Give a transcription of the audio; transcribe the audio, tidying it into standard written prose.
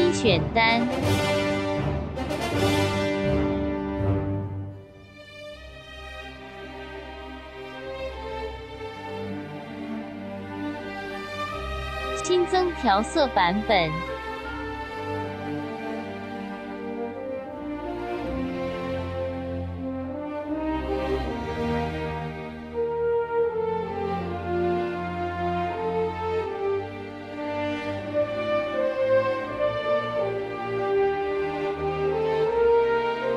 一选单。新增调色版本。